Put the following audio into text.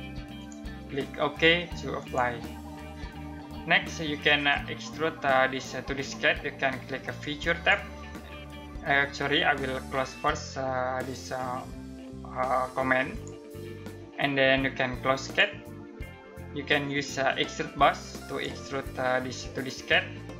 Click OK to apply. Next, you can extrude this to this CAD. You can click a feature tab. Sorry, I will close first this command, and then you can close CAD. You can use extrude boss to extrude this to this CAD.